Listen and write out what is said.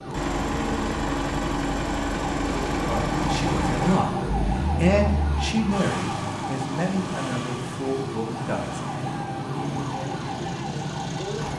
She was in love, and she married with many another full-grown guys.